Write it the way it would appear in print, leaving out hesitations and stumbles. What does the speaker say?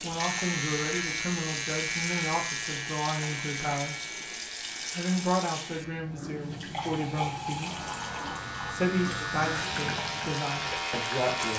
When all things were ready, the criminal judge and many officers belonging to the palace, having brought out the grand vizier with the 40 bronze beasts, said each by the state was I.